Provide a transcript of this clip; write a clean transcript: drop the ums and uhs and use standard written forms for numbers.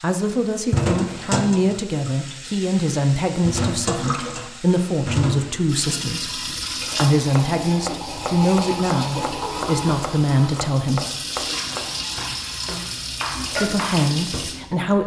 As little does he think how near together he and his antagonist have suffered in the fortunes of two sisters, and his antagonist, who knows it now, is not the man to tell him. Little hand, and how